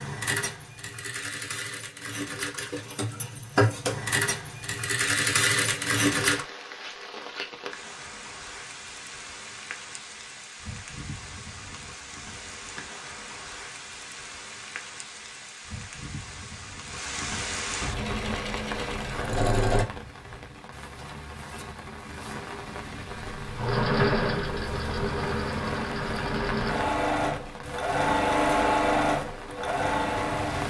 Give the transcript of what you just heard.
(no speech)